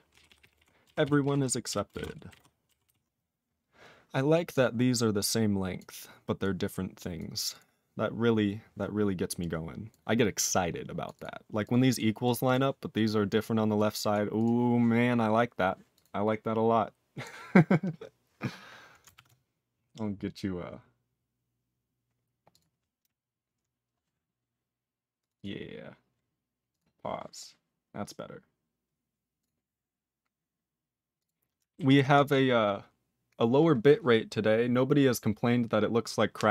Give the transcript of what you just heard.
Everyone is accepted. I like that these are the same length, but they're different things. That really gets me going. I get excited about that. Like when these equals line up, but these are different on the left side. Ooh, man, I like that. I like that a lot. I'll get you a... Yeah. Pause. That's better. We have a lower bit rate today. Nobody has complained that it looks like crap.